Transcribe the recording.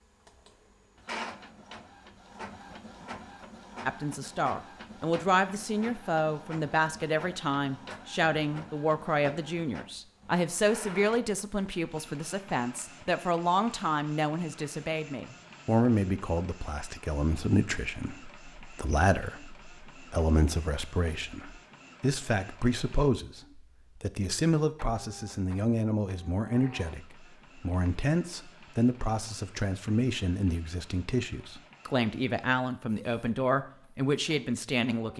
Captain's a star and will drive the senior foe from the basket every time, shouting the war cry of the juniors. I have so severely disciplined pupils for this offense that for a long time no one has disobeyed me. Former may be called the plastic elements of nutrition, the latter, elements of respiration. This fact presupposes that the assimilative processes in the young animal is more energetic, more intense than the process of transformation in the existing tissues, claimed Eva Allen from the open door in which she had been standing looking